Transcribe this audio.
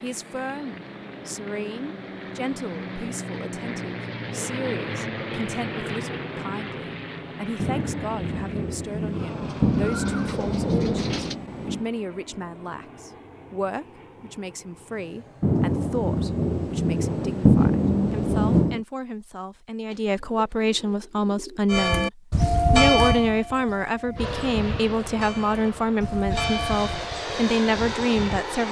He is firm, serene, gentle, peaceful, attentive, serious, content with little, kindly, and he thanks God for having bestowed on him those two forms of riches which many a rich man lacks: work, which makes him free, and thought, which makes him dignified. Himself and for himself, and the idea of cooperation was almost unknown. No ordinary farmer ever became able to have modern farm implements himself, and they never dreamed that several